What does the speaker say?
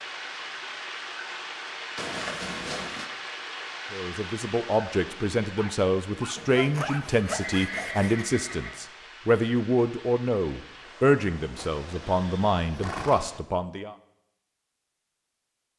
The visible objects presented themselves with a strange intensity and insistence, whether you would or no, urging themselves upon the mind and thrust upon the eye.